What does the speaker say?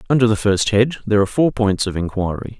Under the first head, there are 4 points of inquiry.